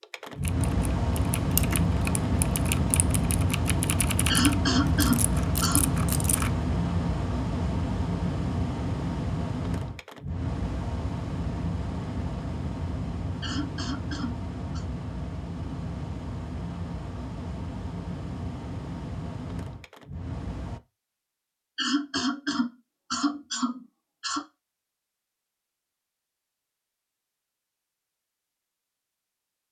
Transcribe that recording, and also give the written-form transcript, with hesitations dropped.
(no speech)